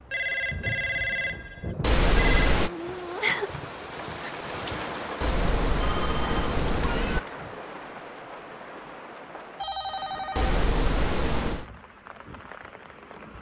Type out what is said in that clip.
(no speech)